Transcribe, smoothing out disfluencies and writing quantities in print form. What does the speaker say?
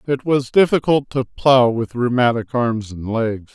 It was difficult to plow with rheumatic arms and legs.